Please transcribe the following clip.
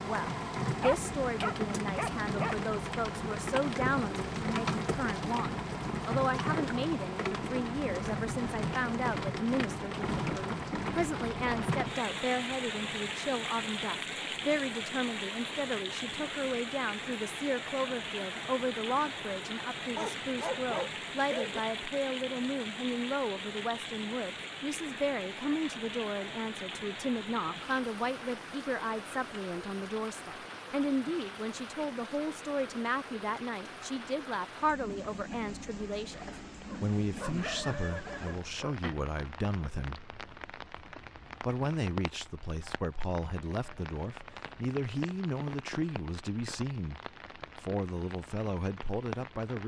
Well, this story would be a nice handle for those folks who are so down on me for making current wand. Although I haven't made any for 3 years ever since I found out that the minister didn't approve. Presently, Anne stepped out bareheaded into the chill autumn dusk. Very determinedly and steadily, she took her way down through the sere clover field, over the log bridge, and up through the spruce grove, lighted by a pale little moon hanging low over the western woods. Mrs. Barry, coming to the door in answer to a timid knock, found a white-lipped, eager-eyed suppliant on the doorstep. And indeed, when she told the whole story to Matthew that night, she did laugh heartily over Anne's tribulations. When we have finished supper, I will show you what I have done with him. But when they reached the place where Paul had left the dwarf, neither he nor the tree was to be seen, for the little fellow had pulled it up by the